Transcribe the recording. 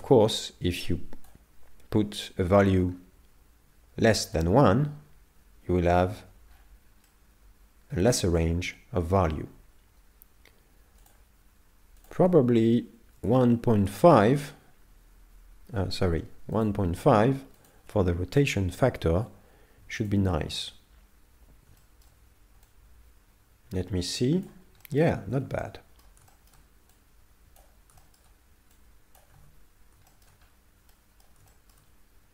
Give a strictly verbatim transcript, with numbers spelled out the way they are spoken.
Of course, if you put a value less than one, you will have a lesser range of value. Probably one point five, uh, sorry, one point five for the rotation factor should be nice. Let me see. Yeah, not bad.